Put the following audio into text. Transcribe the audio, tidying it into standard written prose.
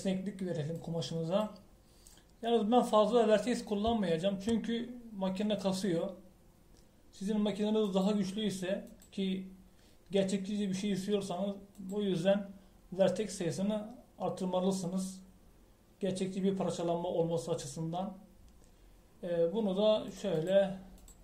esneklik verelim kumaşımıza. Yalnız ben fazla vertex kullanmayacağım çünkü makine kasıyor. Sizin makineniz daha güçlü ise ki gerçekçi bir şey istiyorsanız bu yüzden vertex sayısını artırmalısınız. Gerçekçi bir parçalanma olması açısından. Bunu da şöyle